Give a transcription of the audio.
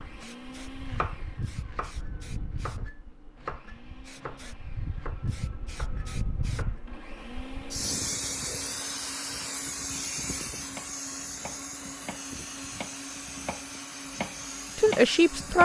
A sheep's throat.